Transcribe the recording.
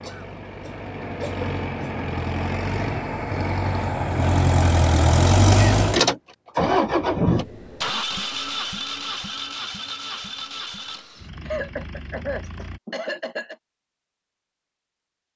(no speech)